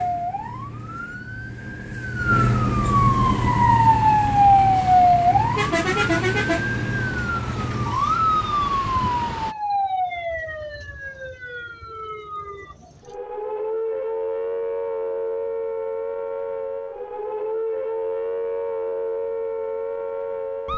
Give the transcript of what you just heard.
(no speech)